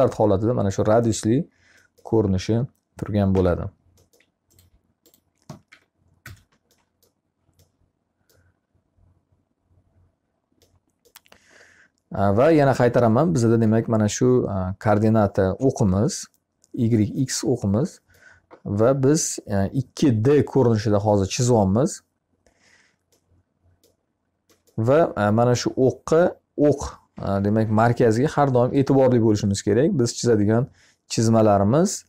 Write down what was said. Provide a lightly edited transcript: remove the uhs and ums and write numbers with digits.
shart holatida mana shu radiusli ko'rinishi turgan bo'ladi. Va yana qaytaraman, bizda demak mana shu koordinata o'qimiz, y x o'qimiz va biz 2D ko'rinishida hozir chizyapmiz. Va mana shu o'q demak markaziga har doim e'tiborli bo'lishimiz kerak. Biz chizadigan chizmalarimiz